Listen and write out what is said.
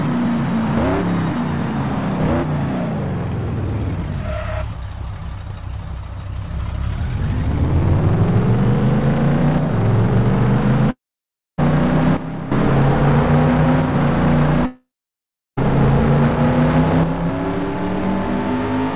(no speech)